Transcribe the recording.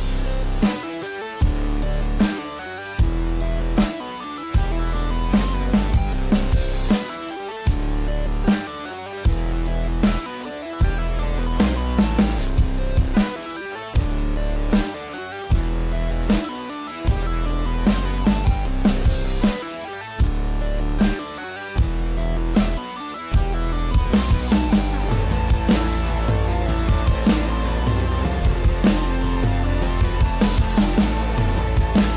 (no speech)